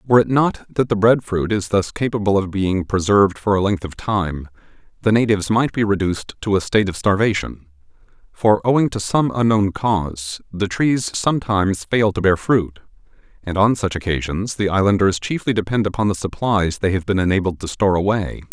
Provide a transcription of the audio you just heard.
Were it not that the breadfruit is thus capable of being preserved for a length of time, the natives might be reduced to a state of starvation. For owing to some unknown cause, the trees sometimes fail to bear fruit, and on such occasions the islanders chiefly depend upon the supplies they have been enabled to store away,